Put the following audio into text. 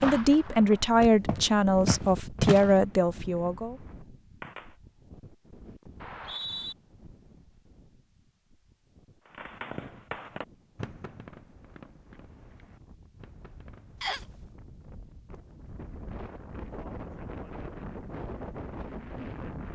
In the deep and retired channels of Tierra del Fuego,